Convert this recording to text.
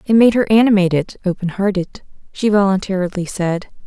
It made her animated, open-hearted, she voluntarily said.